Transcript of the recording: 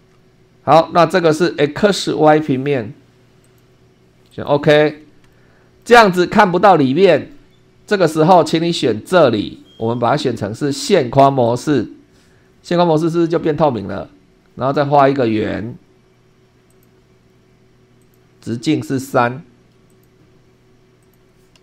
好，那这个是 XY 平面，选 OK。这样子看不到里面，这个时候请你选这里，我们把它选成是线框模式。线框模式是不是就变透明了？然后再画一个圆，直径是3。